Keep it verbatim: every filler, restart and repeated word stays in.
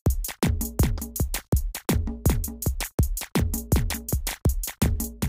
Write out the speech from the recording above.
(no speech)